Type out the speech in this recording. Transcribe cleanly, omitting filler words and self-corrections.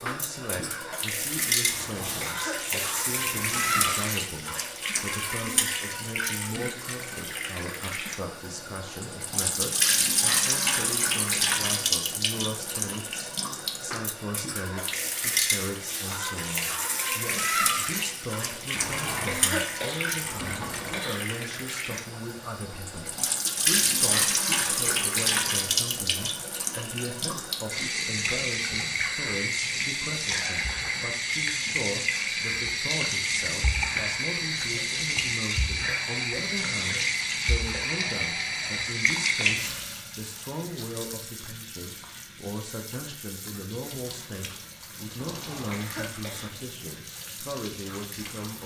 On select, receive this process that seems desirable for the purpose of making more perfect our abstract discussion of methods successfully from the class of neurosthenics, psychosthenics, hysterics, and so on. Yet, this thought requires all the time ever when she's talking with other people. This thought keeps her away from company, and the effect of its embarrassing occurrence depresses her, but she is sure that the thought itself does not include any emotion. On the other hand, there is no doubt that in this case, the strong will of the patient or suggestion to the normal state would not alone have been sufficient. Clarity would become